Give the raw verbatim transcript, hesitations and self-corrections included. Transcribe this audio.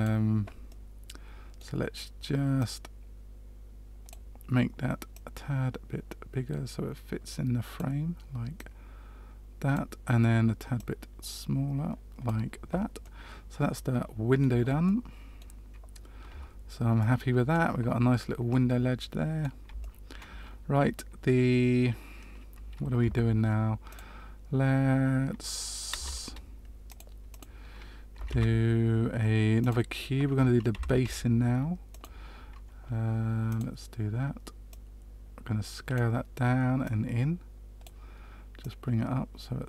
Um, so let's just make that a tad bit bigger so it fits in the frame like that, and then a tad bit smaller like that. So that's the window done. So I'm happy with that. We've got a nice little window ledge there. Right, the what are we doing now? Let's do a, another cube. We're going to do the basin now. Uh, let's do that. We're going to scale that down and in. Just bring it up so it